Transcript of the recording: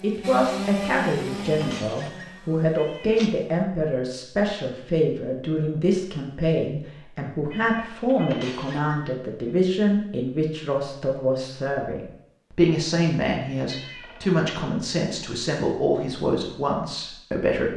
It was a cavalry general who had obtained the emperor's special favor during this campaign and who had formerly commanded the division in which Rostov was serving. Being a sane man, he has too much common sense to assemble all his woes at once. No better